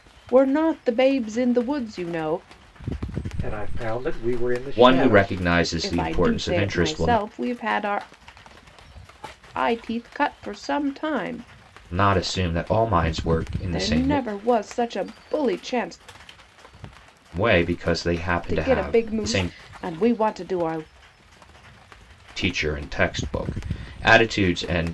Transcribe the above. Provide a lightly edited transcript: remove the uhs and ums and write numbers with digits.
We're not the babes in the woods, you know. And I found that we were in the shadows. One who recognizes the importance of interest will... We've had our eye teeth cut for some time. Not assume that all minds work in the same way. There never was such a bully chance way because they happen to have the same... And we want to do our... teacher and textbook. Attitudes and